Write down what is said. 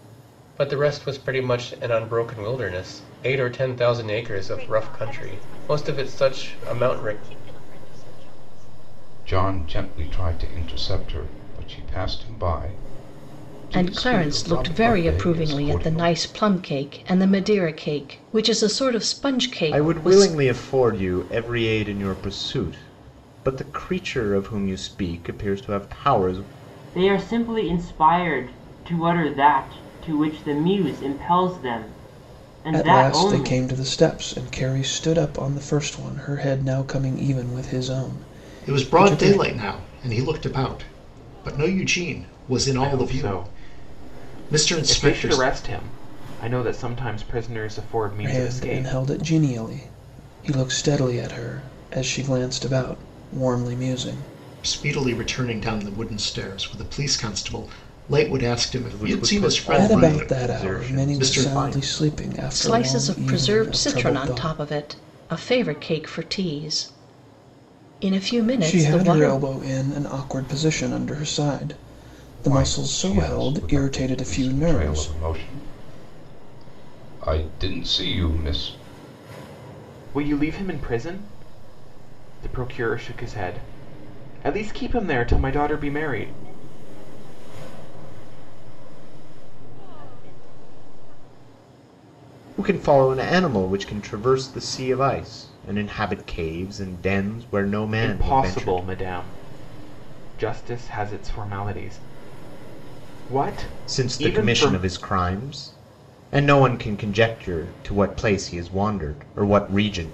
But the rest was pretty much an unbroken wilderness, 8,000 or 10,000 acres of rough country, most of it such a mountain range. John gently tried to intercept her, but she passed him by. And Clarence looked very approvingly at the nice plum cake and the Madeira cake, which is a sort of sponge cake. I would willingly afford you every aid in your pursuit, but the creature of whom you speak appears to have powers. They are simply inspired to utter that to which the muse impels them, and at that last only. They came to the steps, and Carrie stood up on the first one, her head now coming even with his own. It was broad daylight now, and he looked about, but no Eugene was in all the view. So. Mr. Inspector, if we should arrest him, I know that sometimes prisoners afford means of escape. And held it genially. He looked steadily at her as she glanced about, warmly musing. Speedily returning down the wooden stairs with a police constable, Lightwood asked him if he had seen his friend. At about that hour, Minnie was soundly sleeping after slices of preserved citron on top of it, a favorite cake for teas. In a few minutes, she had her elbow in an awkward position under her side. The muscles so held irritated a few nerves. I didn't see you, miss. Will you leave him in prison? The procureur shook his head. At least keep him there till my daughter be married. Who can follow an animal which can traverse the sea of ice, and inhabit caves and dens where no man will venture? Impossible, madame. Justice has its formalities. What? Since the commission of his crimes? And no one can conjecture to what place he has wandered, or what region